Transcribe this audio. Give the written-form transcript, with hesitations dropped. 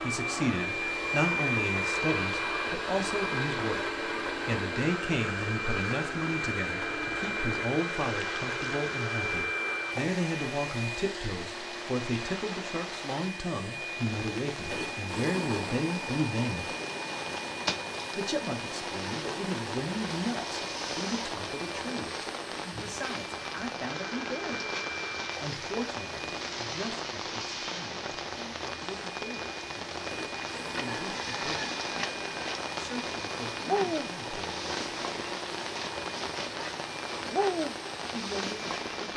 He succeeded, not only in his studies, but also in his work, and the day came when he put enough money together to keep his old father comfortable and happy. There they had to walk on tiptoes, for if they tickled the shark's long tongue, he might awaken, and where would they be then? The chipmunk explained that it had rained nuts through the top of the tree. Besides, I found a few berries. Unfortunately, just at this time, little berries and reached the bush, searching for berries. He wondered